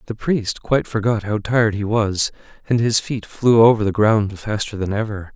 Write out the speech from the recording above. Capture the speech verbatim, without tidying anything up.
The priest quite forgot how tired he was, and his feet flew over the ground faster than ever.